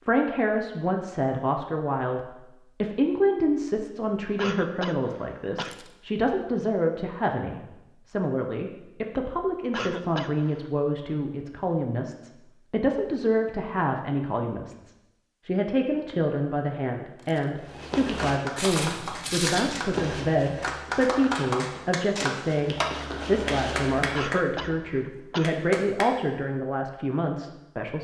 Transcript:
Frank Harris once said of Oscar Wilde, "If England insists on treating her criminals like this, she doesn't deserve to have any." Similarly, if the public insists on bringing its woes to its columnists, it doesn't deserve to have any columnists. She had taken the children by the hand, and, stupefied with pain, was about to put them to bed, but Eugenie objected, saying, "This last remark referred to Gertrude, who had greatly altered during the last few months, special